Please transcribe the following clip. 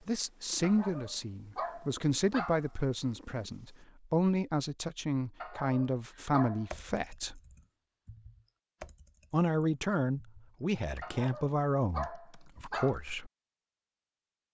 This singular scene was considered by the persons present only as a touching kind of family fête. On our return, we had a camp of our own, of course.